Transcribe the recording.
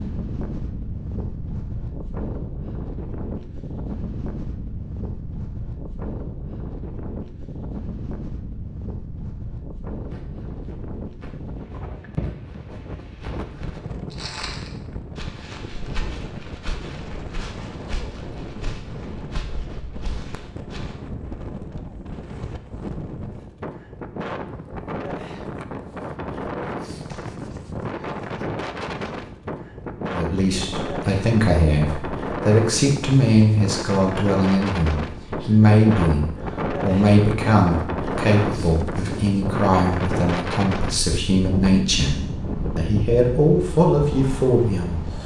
At least, I think I have, that except a man has God dwelling in him, he may be, or may become, capable of any crime within the compass of human nature, that he had all full of euphoria,